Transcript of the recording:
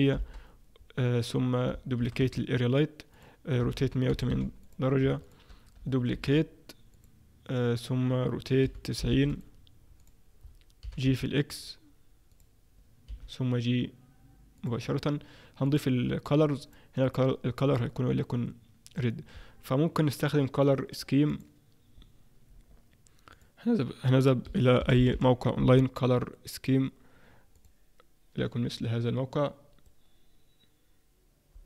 ثم دوبليكيت الاريا لايت، روتيت 180 درجة، دوبليكيت ثم روتيت 90، جي في الاكس ثم جي مباشرة. هنضيف الكالرز هنا، الكالر هيكون وليكن ريد، فممكن نستخدم كالر سكيم. هنذهب الى اي موقع اونلاين كالر سكيم ليكن مثل هذا الموقع،